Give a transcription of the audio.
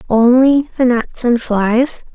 Only the gnats and flies?